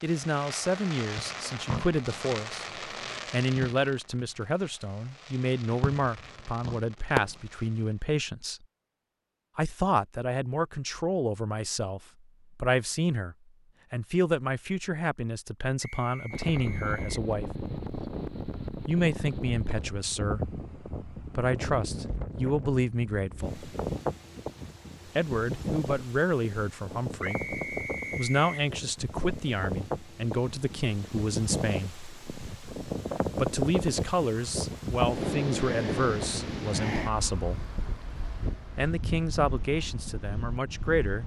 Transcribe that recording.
It is now 7 years since you quitted the forest, and in your letters to Mr. Heatherstone, you made no remark upon what had passed between you and Patience. I thought that I had more control over myself, but I have seen her, and feel that my future happiness depends upon obtaining her as a wife. You may think me impetuous, sir, but I trust you will believe me grateful. Edward, who but rarely heard from Humphrey, was now anxious to quit the army and go to the king who was in Spain. But to leave his colors while things were adverse was impossible, and the king's obligations to them are much greater